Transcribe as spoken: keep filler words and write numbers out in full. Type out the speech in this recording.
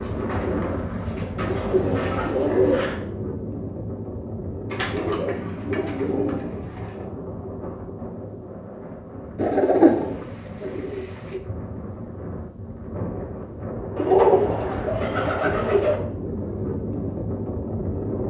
(no speech)